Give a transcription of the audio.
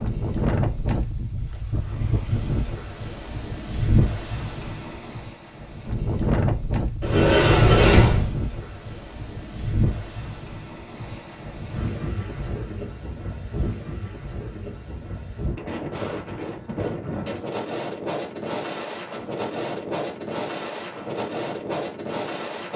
(no speech)